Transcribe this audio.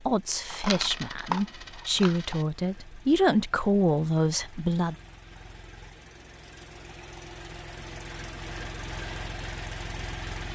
"Odds fish, man," she retorted, "you don't call those blood